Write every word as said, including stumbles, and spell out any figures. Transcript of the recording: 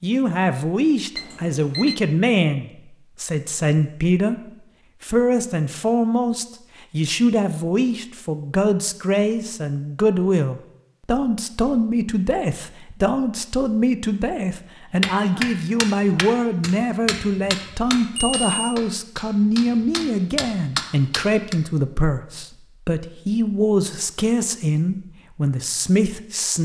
"You have wished as a wicked man," said Saint Peter. "First and foremost, you should have wished for God's grace and goodwill." "Don't stone me to death, don't stone me to death, and I'll give you my word never to let Tom Totherhouse come near me again," and crept into the purse. But he was scarce in when the smith